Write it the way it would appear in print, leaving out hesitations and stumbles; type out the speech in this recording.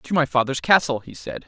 "To my father's castle," he said.